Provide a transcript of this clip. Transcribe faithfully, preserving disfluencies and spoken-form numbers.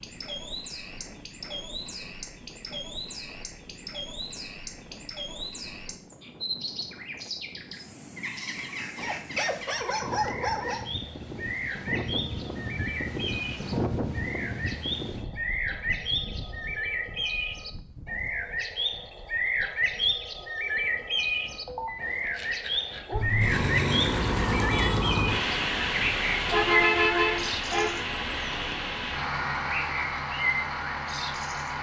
(no speech)